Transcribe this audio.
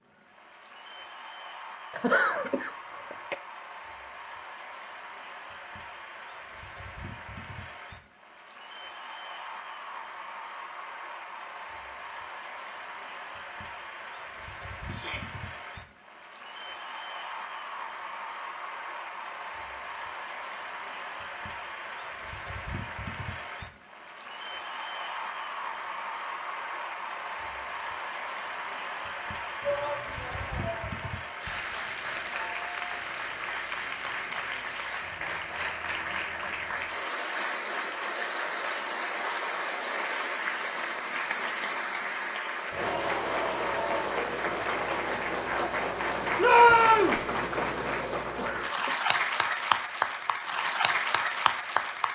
Shit.